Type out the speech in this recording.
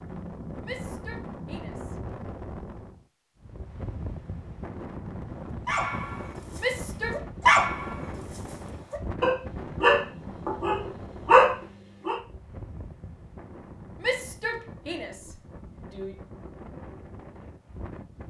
Mr. Penis. Mr. Mr. Penis. Do you...